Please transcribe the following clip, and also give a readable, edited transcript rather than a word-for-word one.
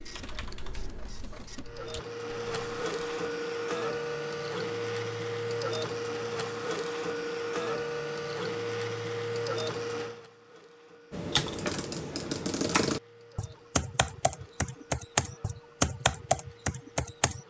(no speech)